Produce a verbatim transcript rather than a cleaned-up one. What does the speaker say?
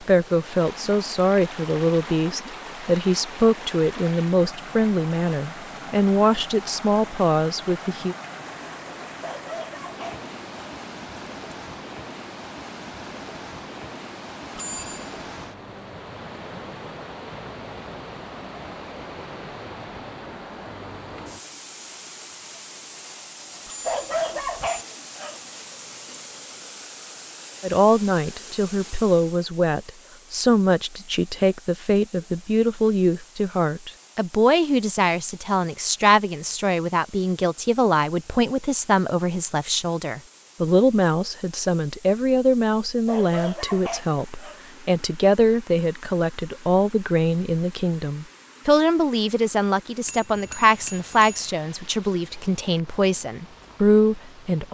Ferko felt so sorry for the little beast that he spoke to it in the most friendly manner, and washed its small paws with the heat. All night till her pillow was wet, so much did she take the fate of the beautiful youth to heart. A boy who desires to tell an extravagant story without being guilty of a lie would point with his thumb over his left shoulder. The little mouse had summoned every other mouse in the land to its help, and together they had collected all the grain in the kingdom. Children believe it is unlucky to step on the cracks in the flagstones, which are believed to contain poison. True, and